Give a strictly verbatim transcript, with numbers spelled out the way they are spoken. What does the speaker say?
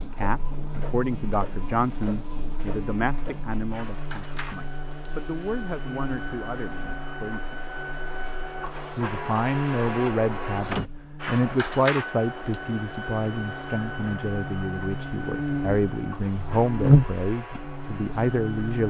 Cats, according to Doctor Johnson, is a domestic animal that catches mice. But the word has one or two other meanings. For instance, he was a fine, noble red tabby, and it was quite a sight to see the surprising strength and agility with which he would invariably bring home their prey to be either leisurely